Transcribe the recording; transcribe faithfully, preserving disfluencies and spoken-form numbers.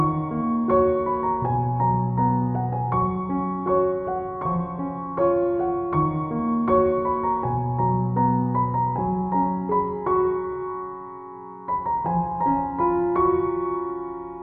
(no speech)